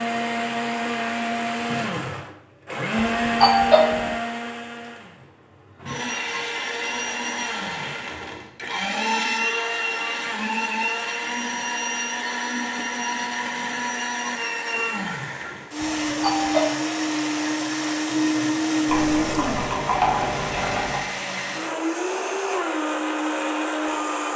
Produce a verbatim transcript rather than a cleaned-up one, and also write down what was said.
(no speech)